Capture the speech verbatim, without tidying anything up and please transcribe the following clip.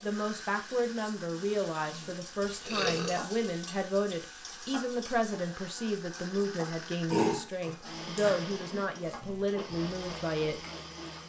the most backward member realized for the first time that women had voted. Even the president perceived that the movement had gained new strength, though he was not yet politically moved by it.